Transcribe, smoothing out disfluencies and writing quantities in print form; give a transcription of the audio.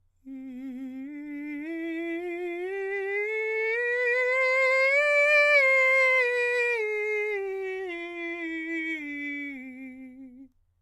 (no speech)